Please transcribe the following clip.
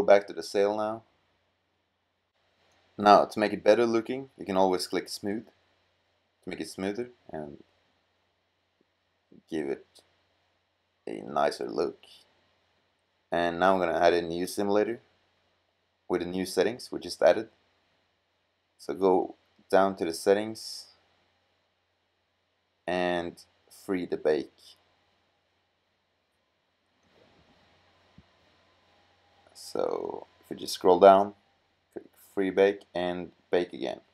Go back to the sail now. Now, to make it better looking, you can always click smooth to make it smoother and give it a nicer look. And now I'm going to add a new simulator with the new settings we just added. So go down to the settings and free the bake. So if you just scroll down, click free bake and bake again.